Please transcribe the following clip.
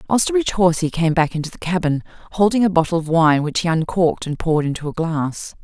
Osterbridge Hawsey came back into the cabin, holding a bottle of wine which he uncorked and poured into a glass.